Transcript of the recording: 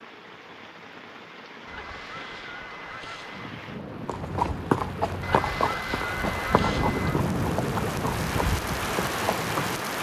(no speech)